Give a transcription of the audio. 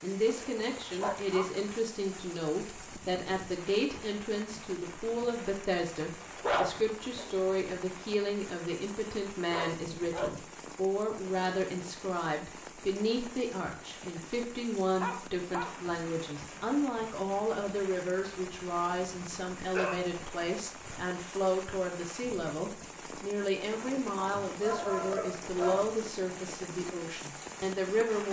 In this connection, it is interesting to note that at the gate entrance to the pool of Bethesda, the scripture story of the healing of the impotent man is written, or rather inscribed, beneath the arch in 51 different languages. Unlike all other rivers which rise in some elevated place and flow toward the sea level, nearly every mile of this river is below the surface of the ocean, and the river